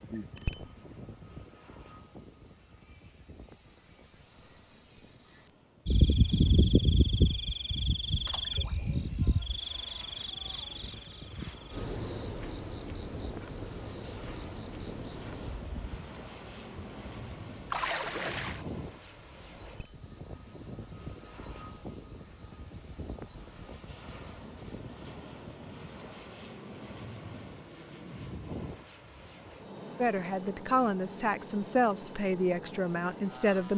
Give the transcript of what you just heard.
مم. Better had the colonists tax themselves to pay the extra amount instead of the